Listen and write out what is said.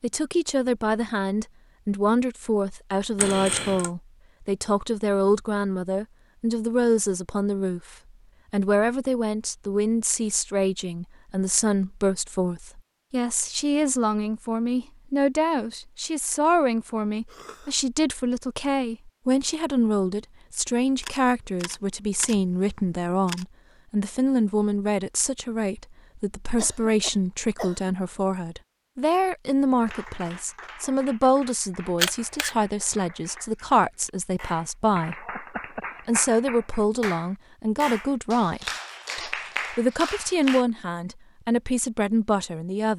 They took each other by the hand and wandered forth out of the large hall. They talked of their old grandmother and of the roses upon the roof. And wherever they went, the wind ceased raging and the sun burst forth. Yes, she is longing for me, no doubt. She is sorrowing for me, as she did for little Kay. When she had unrolled it, strange characters were to be seen written thereon, and the Finland woman read at such a rate that the perspiration trickled down her forehead. There, in the marketplace, some of the boldest of the boys used to tie their sledges to the carts as they passed by, and so they were pulled along and got a good ride, with a cup of tea in one hand and a piece of bread and butter in the other.